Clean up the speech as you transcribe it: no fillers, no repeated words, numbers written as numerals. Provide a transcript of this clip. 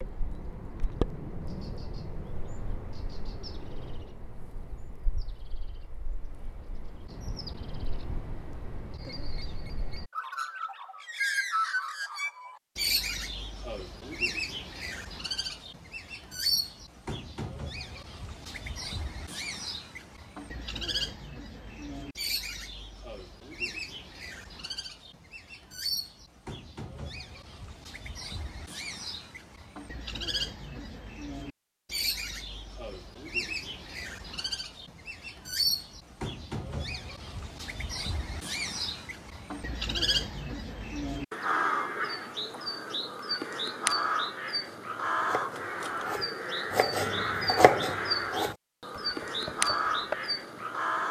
(no speech)